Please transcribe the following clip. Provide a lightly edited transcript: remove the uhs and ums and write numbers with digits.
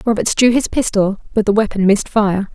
Roberts drew his pistol, but the weapon missed fire.